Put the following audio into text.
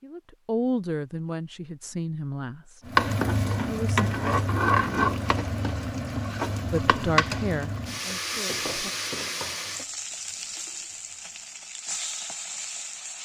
He looked older than when she had seen him last. He was with dark hair and short texture.